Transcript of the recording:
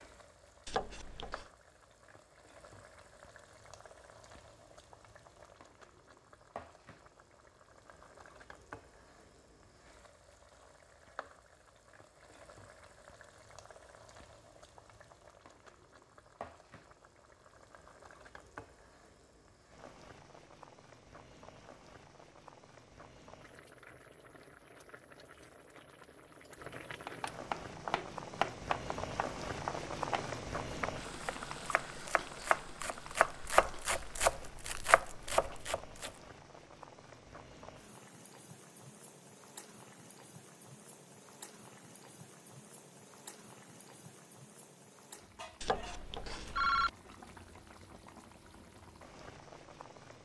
(no speech)